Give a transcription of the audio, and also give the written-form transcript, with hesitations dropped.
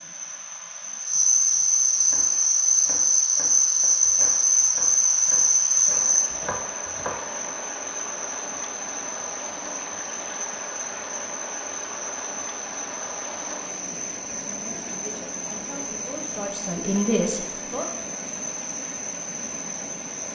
On how to build Torch Cell. In this, go